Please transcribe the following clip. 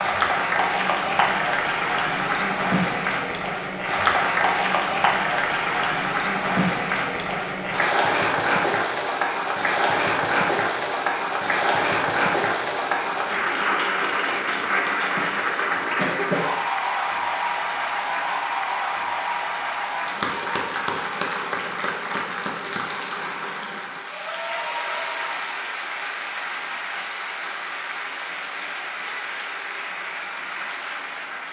(no speech)